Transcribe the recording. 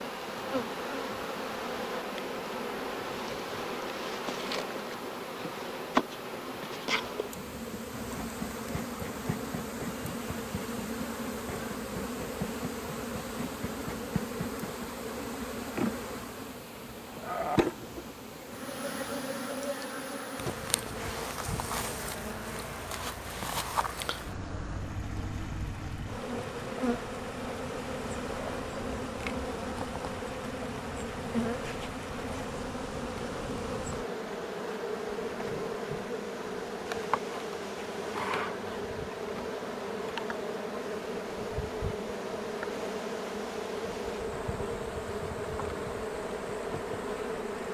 (no speech)